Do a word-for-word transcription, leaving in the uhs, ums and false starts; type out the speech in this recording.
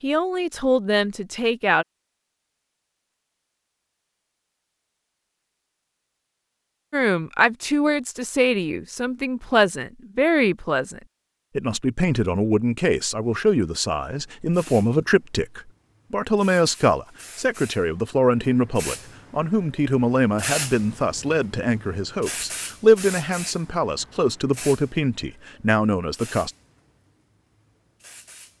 He only told them to take out room. I've two words to say to you, something pleasant, very pleasant. It must be painted on a wooden case. I will show you the size, in the form of a triptych. Bartolomeo Scala, Secretary of the Florentine Republic, on whom Tito Melema had been thus led to anchor his hopes, lived in a handsome palace close to the Porta Pinti, now known as the Costa